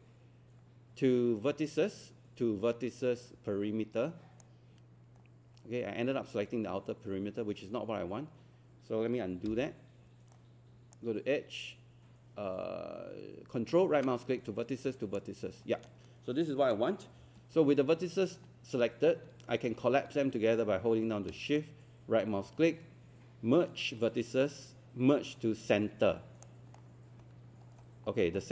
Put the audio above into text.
2 vertices perimeter. Okay, I ended up selecting the outer perimeter, which is not what I want. So let me undo that. Go to edge, control, right mouse click to vertices. Yeah, so this is what I want. So with the vertices selected, I can collapse them together by holding down the shift, right mouse click, merge vertices, merge to center. Okay, the